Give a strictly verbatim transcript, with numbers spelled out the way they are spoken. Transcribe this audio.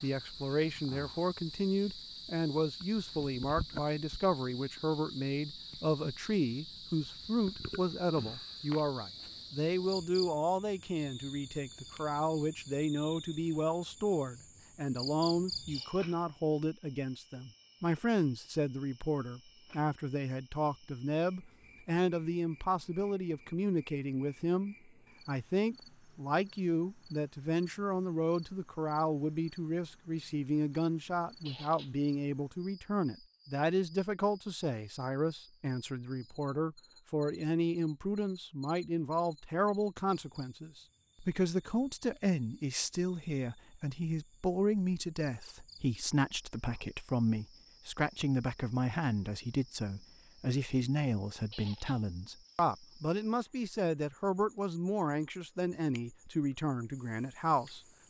The exploration therefore continued, and was usefully marked by a discovery which Herbert made of a tree whose fruit was edible. You are right. They will do all they can to retake the corral which they know to be well stored, and alone you could not hold it against them. "My friends," said the reporter, after they had talked of Neb, and of the impossibility of communicating with him, "I think, like you, that to venture on the road to the corral would be to risk receiving a gunshot without being able to return it." "That is difficult to say, Cyrus," answered the reporter, "for any imprudence might involve terrible consequences." "Because the Comte de N. is still here, and he is boring me to death." He snatched the packet from me, scratching the back of my hand as he did so, as if his nails had been talons. Ah, but it must be said that Herbert was more anxious than any to return to Granite House.